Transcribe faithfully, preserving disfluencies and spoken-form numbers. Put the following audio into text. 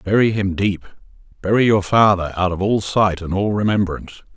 Bury him deep. Bury your father out of all sight and all remembrance.